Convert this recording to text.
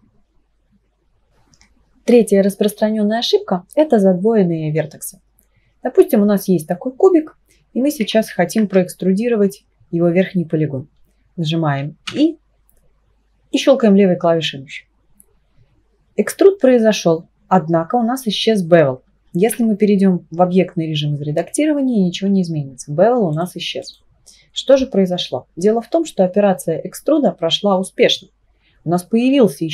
Третья распространенная ошибка – это задвоенные вертексы. Допустим, у нас есть такой кубик, и мы сейчас хотим проэкструдировать его верхний полигон. Нажимаем и щелкаем левой клавишей мыши. Экструд произошел, однако у нас исчез bevel. Если мы перейдем в объектный режим из редактирования, ничего не изменится. Bevel у нас исчез. Что же произошло? Дело в том, что операция экструда прошла успешно. У нас появился